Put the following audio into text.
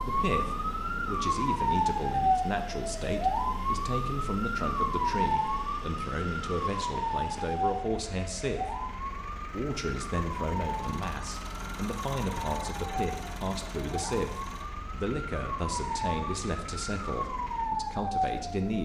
The pith, which is even eatable in its natural state, is taken from the trunk of the tree and thrown into a vessel placed over a horsehair sieve. Water is then thrown over the mass, and the finer parts of the pith pass through the sieve. The liquor thus obtained is left to settle. It's cultivated in the